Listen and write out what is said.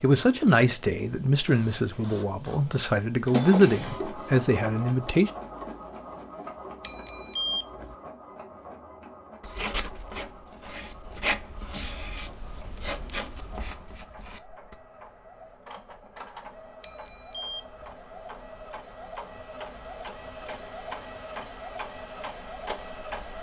It was such a nice day that Mr. and Mrs. Wibblewobble decided to go visiting, as they had an invitation.